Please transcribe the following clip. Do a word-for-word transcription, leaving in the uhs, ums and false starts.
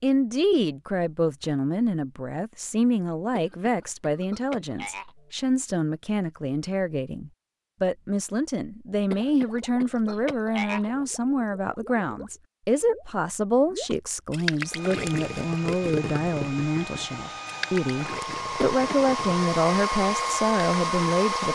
"Indeed!" cried both gentlemen in a breath, seeming alike vexed by the intelligence. Shenstone mechanically interrogating. "But, Miss Linton, they may have returned from the river and are now somewhere about the grounds." "Is it possible?" she exclaims, looking at the ormolu dial on the mantel-shelf. Edie, but recollecting that all her past sorrow had been laid to the